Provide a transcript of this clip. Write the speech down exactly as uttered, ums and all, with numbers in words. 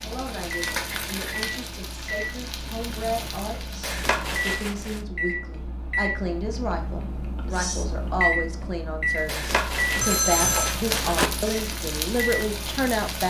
Hello, writers. In the interest of sacred, homebred arts, Dickinson's Weekly. I cleaned his rifle. Rifles are always clean on service, because that's his art. Deliberately turn out bad.